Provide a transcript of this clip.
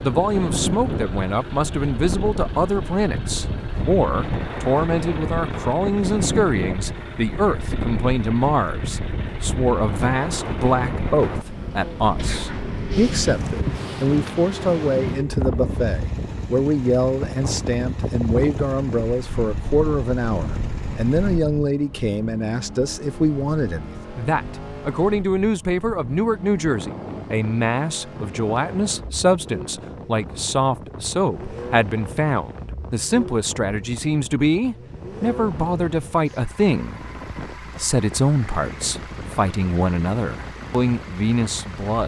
The volume of smoke that went up must have been visible to other planets. Or, tormented with our crawlings and scurryings, the Earth complained to Mars, swore a vast black oath at us. We accepted, and we forced our way into the buffet, where we yelled and stamped and waved our umbrellas for a quarter of an hour, and then a young lady came and asked us if we wanted anything. That, according to a newspaper of Newark, New Jersey, a mass of gelatinous substance, like soft soap, had been found. The simplest strategy seems to be, never bother to fight a thing. Set its own parts, fighting one another, pulling venous blood.